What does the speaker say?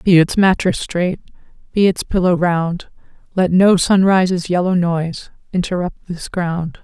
Be its mattress straight, be its pillow round, let no sunrise's yellow noise interrupt this ground.